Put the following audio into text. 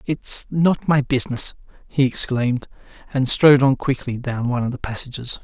"It's not my business," he exclaimed, and strode on quickly down one of the passages.